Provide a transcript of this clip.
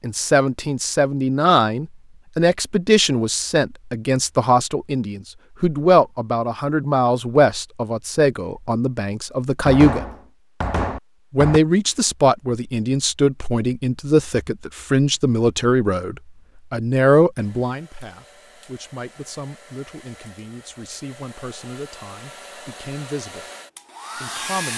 In 1779, an expedition was sent against the hostile Indians who dwelt about 100 miles west of Otsego on the banks of the Cayuga. When they reached the spot where the Indians stood pointing into the thicket that fringed the military road, a narrow and blind path, which might with some little inconvenience receive one person at a time, became visible. In common